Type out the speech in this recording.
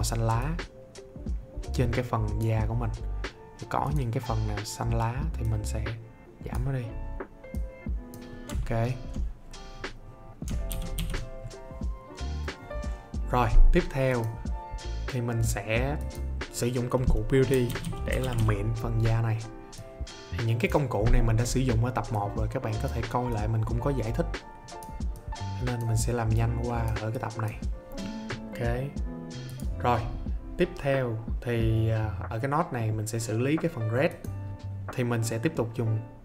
xanh lá trên cái phần da của mình. Có những cái phần nào xanh lá thì mình sẽ giảm nó đi. Ok. Rồi, tiếp theo thì mình sẽ sử dụng công cụ Beauty để làm mịn phần da này. Thì những cái công cụ này mình đã sử dụng ở tập 1 rồi, các bạn có thể coi lại, mình cũng có giải thích. Nên mình sẽ làm nhanh qua ở cái tập này. Ok. Rồi, tiếp theo thì ở cái nốt này mình sẽ xử lý cái phần red. Thì mình sẽ tiếp tục dùng